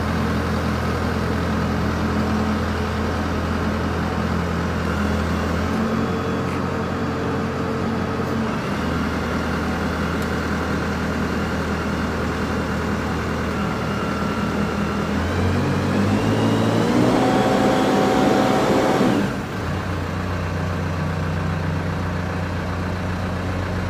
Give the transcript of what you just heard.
(no speech)